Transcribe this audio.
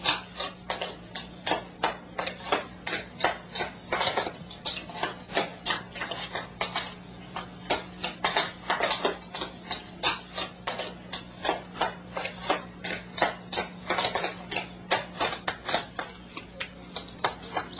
(no speech)